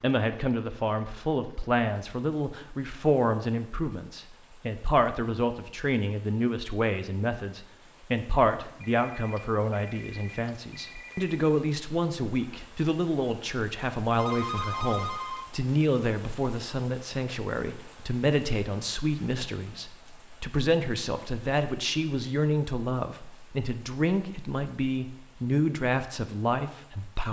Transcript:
Emma had come to the farm full of plans for little reforms and improvements, in part the result of training in the newest ways and methods, in part the outcome of her own ideas and fancies. She wanted to go at least once a week to the little old church half a mile away from her home, to kneel there before the sunlit sanctuary, to meditate on sweet mysteries, to present herself to that which she was yearning to love, and to drink, it might be, new draughts of life and power.